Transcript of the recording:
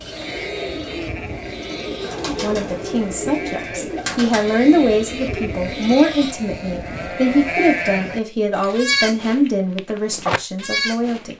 one of the king's subjects, he had learned the ways of the people more intimately than he could have done if he had always been hemmed in with the restrictions of loyalty.